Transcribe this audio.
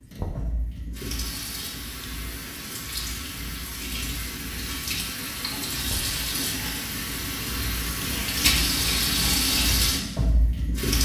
(no speech)